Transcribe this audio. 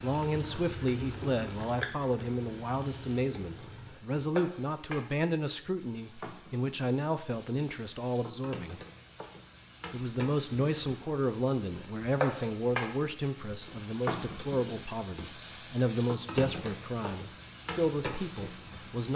Long and swiftly he fled, while I followed him in the wildest amazement, resolute not to abandon a scrutiny in which I now felt an interest all-absorbing. It was the most noisome quarter of London, where everything wore the worst impress of the most deplorable poverty, and of the most desperate crime. Filled with people, was